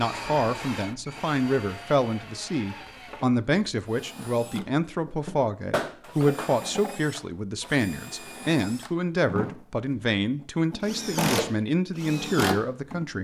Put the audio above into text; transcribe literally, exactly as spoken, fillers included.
Not far from thence a fine river fell into the sea, on the banks of which dwelt the Anthropophagi, who had fought so fiercely with the Spaniards, and who endeavored, but in vain, to entice the Englishmen into the interior of the country.